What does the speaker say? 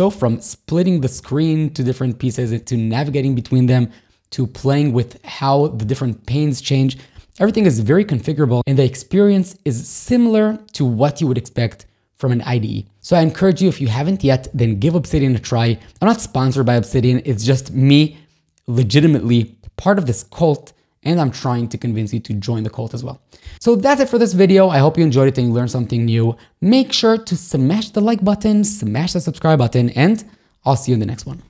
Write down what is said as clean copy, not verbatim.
So from splitting the screen to different pieces, to navigating between them, to playing with how the different panes change, everything is very configurable and the experience is similar to what you would expect from an IDE. So I encourage you, if you haven't yet, then give Obsidian a try. I'm not sponsored by Obsidian, it's just me legitimately part of this cult, and I'm trying to convince you to join the cult as well. So that's it for this video. I hope you enjoyed it and you learned something new. Make sure to smash the like button, smash the subscribe button, and I'll see you in the next one.